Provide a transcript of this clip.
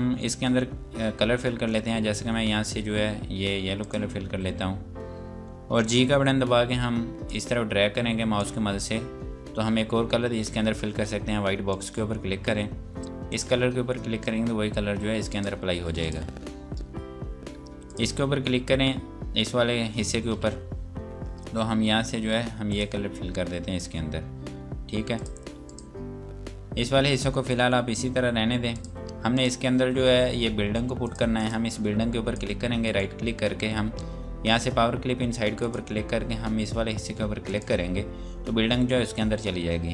इसके अंदर colour fill कर लेते हैं। जैसे कि मैं यहाँ से जो है ये येलो कलर फिल कर लेता हूँ और जी का बटन दबा के हम इस तरफ ड्रैग करेंगे माउस की मदद से, तो हम एक और कलर इसके अंदर फिल कर सकते हैं। वाइट बॉक्स के ऊपर क्लिक करें, इस कलर के ऊपर क्लिक करेंगे तो वही कलर जो है इसके अंदर अप्लाई हो जाएगा। इसके ऊपर क्लिक करें इस वाले हिस्से के ऊपर, तो हम यहाँ से जो है हम ये कलर फिल कर देते हैं इसके अंदर। ठीक है, इस वाले हिस्से को फ़िलहाल आप इसी तरह रहने दें। हमने इसके अंदर जो है ये बिल्डिंग को पुट करना है। हम इस बिल्डिंग के ऊपर क्लिक करेंगे, राइट क्लिक करके हम यहाँ से पावर क्लिप इनसाइड के ऊपर क्लिक करके हम इस वाले हिस्से के ऊपर क्लिक करेंगे तो बिल्डिंग जो है इसके अंदर चली जाएगी।